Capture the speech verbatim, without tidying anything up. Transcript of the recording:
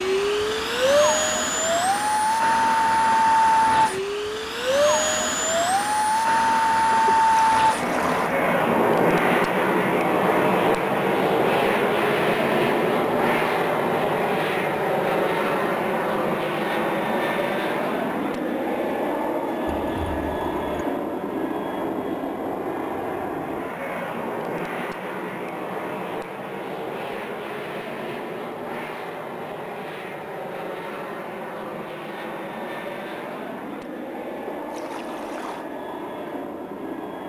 (no speech)